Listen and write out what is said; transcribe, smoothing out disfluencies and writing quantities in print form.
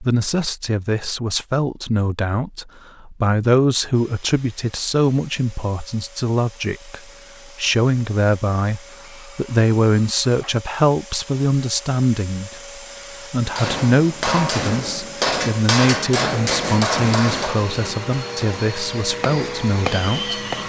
The necessity of this was felt, no doubt, by those who attributed so much importance to logic, showing thereby that they were in search of helps for the understanding, and had no confidence in the native and spontaneous process of them. This was felt, no doubt,